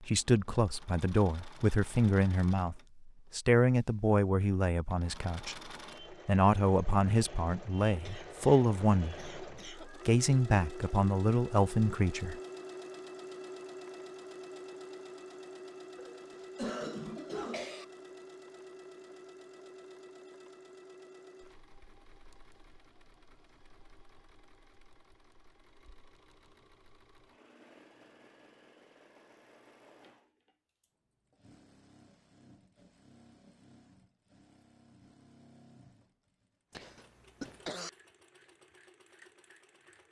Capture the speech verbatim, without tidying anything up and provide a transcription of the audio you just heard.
She stood close by the door, with her finger in her mouth, staring at the boy where he lay upon his couch. And Otto, upon his part, lay, full of wonder, gazing back upon the little elfin creature.